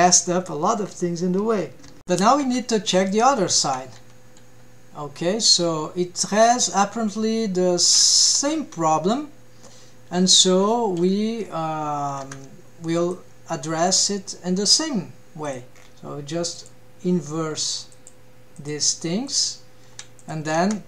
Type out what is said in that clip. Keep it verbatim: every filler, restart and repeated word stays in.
messed up a lot of things in the way. But now we need to check the other side. Okay, so it has apparently the same problem, and so we um, will address it in the same way. So just inverse these things, and then